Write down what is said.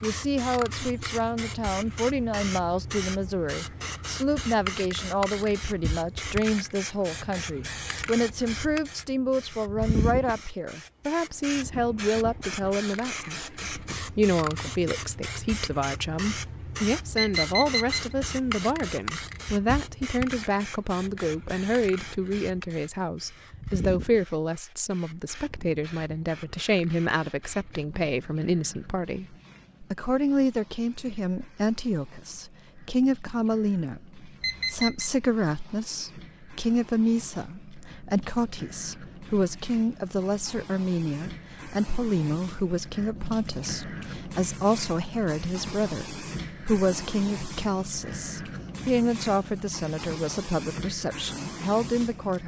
You see how it sweeps round the town, 49 miles to the Missouri. Sloop navigation all the way pretty much, drains this whole country. When it's improved, steamboats will run right up here. Perhaps he's held Will up to tell him about them. You know Uncle Felix thinks heaps of our chum. Yes, and of all the rest of us in the bargain. With that he turned his back upon the group and hurried to re-enter his house, as though fearful lest some of the spectators might endeavor to shame him out of accepting pay from an innocent party. Accordingly there came to him Antiochus, king of Camalina, Sampsigerathnus, king of Emesa, and Cotys, who was king of the Lesser Armenia, and Polemo, who was king of Pontus, as also Herod his brother, who was king of Chalcis. Payments offered the senator was a public reception, held in the courthouse